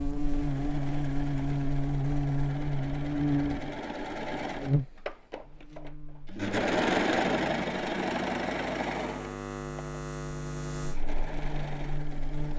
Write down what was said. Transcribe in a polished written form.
(no speech)